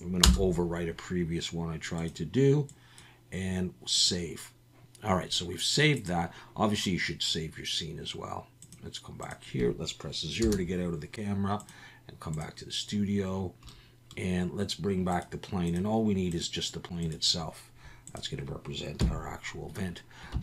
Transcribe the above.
I'm going to overwrite a previous one I tried to do and save. All right, so we've saved that. Obviously, you should save your scene as well. Let's come back here. Let's press 0 to get out of the camera and come back to the studio. And let's bring back the plane. And all we need is just the plane itself. That's going to represent our actual vent.